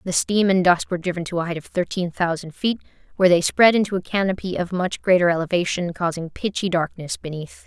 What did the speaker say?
The steam and dust were driven to a height of 13,000 feet, where they spread into a canopy of much greater elevation, causing pitchy darkness beneath.